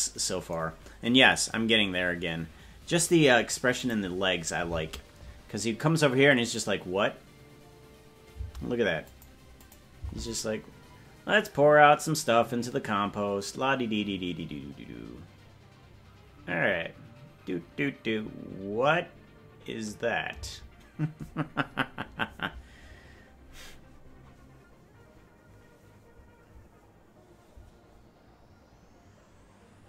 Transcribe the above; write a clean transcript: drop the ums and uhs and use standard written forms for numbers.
so far. And yes, I'm getting there again. Just the expression in the legs I like. Because he comes over here and he's just like, what? Look at that. He's just like, let's pour out some stuff into the compost. La-dee-dee-dee-dee-dee-dee-dee-doo. Alright. Do-do-do. What is that?